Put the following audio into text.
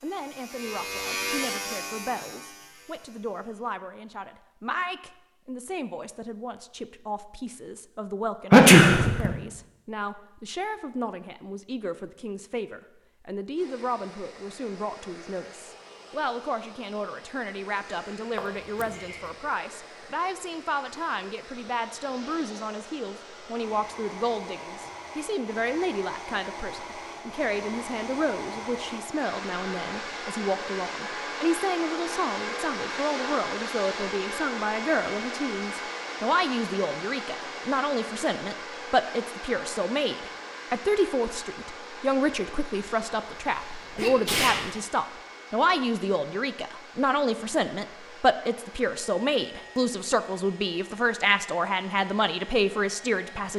And then Anthony Rockwell, who never cared for bells, went to the door of his library and shouted, "Mike!" in the same voice that had once chipped off pieces of the welkin of the prairies. Now, the Sheriff of Nottingham was eager for the king's favor, and the deeds of Robin Hood were soon brought to his notice. Well, of course, you can't order eternity wrapped up and delivered at your residence for a price, but I've seen Father Time get pretty bad stone bruises on his heels when he walks through the gold diggings. He seemed a very ladylike kind of person, and carried in his hand a rose, of which he smelled now and then as he walked along, and he sang a little song that sounded for all the world as though it were being sung by a girl in her teens. Now, I use the old Eureka, not only for sentiment, but it's the purest so made. At 34th Street, young Richard quickly thrust up the trap and ordered the cabin to stop. Now, I use the old Eureka, not only for sentiment, but it's the purest so made. Exclusive circles would be if the first Astor hadn't had the money to pay for his steerage passage